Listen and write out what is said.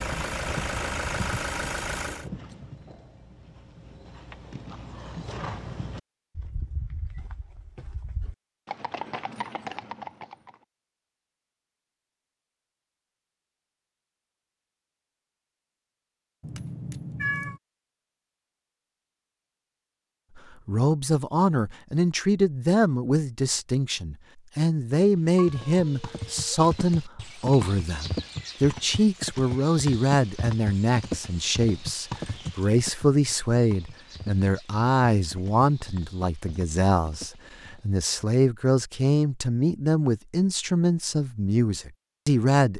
robes of honor and entreated them with distinction, and they made him sultan over them. Their cheeks were rosy red, and their necks and shapes gracefully swayed, and their eyes wantoned like the gazelles. And the slave girls came to meet them with instruments of music. Rosy red,